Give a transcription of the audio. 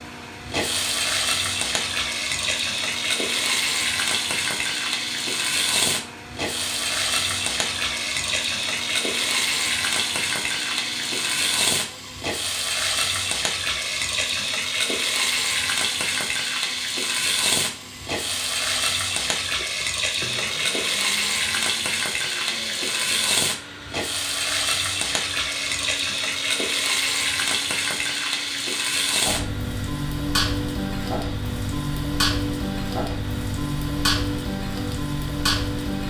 (no speech)